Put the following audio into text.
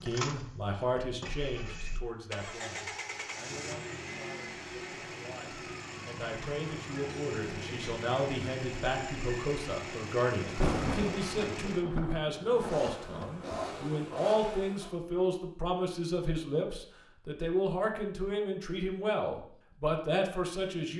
King, my heart has changed towards that woman. And I pray that you will order that she shall now be handed back to Hokosa, her guardian. King be sent to them who has no false tongue, who in all things fulfills the promises of his lips, that they will hearken to him and treat him well. But that for such as you